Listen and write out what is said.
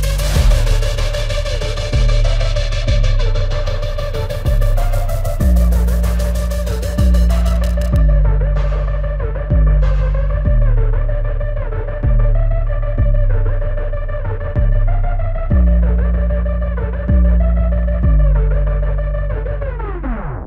(no speech)